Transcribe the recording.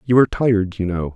You are tired, you know.